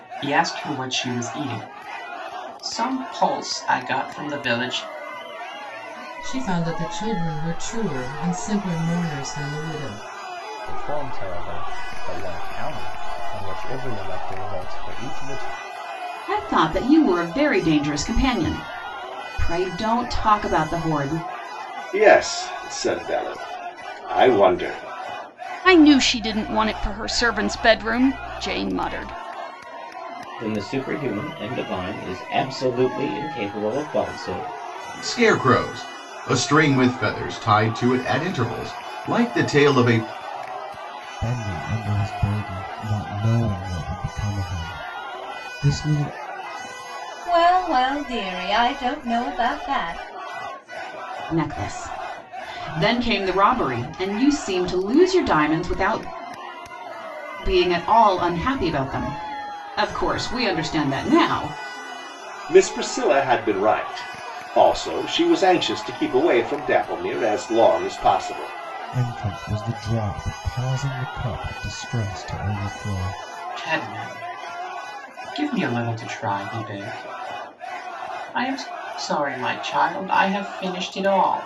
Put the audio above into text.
He asked her what she was eating. "Some pulse I got from the village." She found that the children were truer and simpler mourners than the widow. The forms, however, but one county, on which every elector votes for each of its... "I thought that you were a very dangerous companion. Pray don't talk about the Horde." "Yes," said Bella. "I wonder." "I knew she didn't want it for her servant's bedroom," Jane muttered. "Then the superhuman and divine is absolutely incapable of falsehood." "Scarecrows, a string with feathers tied to it at intervals, like the tail of a..." Bending under his burden, not knowing what would become of him. This little... "Well, well, dearie, I don't know about that." "Necklace. Then came the robbery, and you seemed to lose your diamonds without being at all unhappy about them. Of course, we understand that now." Miss Priscilla had been right. Also, she was anxious to keep away from Dapplemere as long as possible. Infant was the drop causing the cup of distress to overflow. "Cadman, give me a little to try," he begged. "I am sorry, my child, I have finished it all."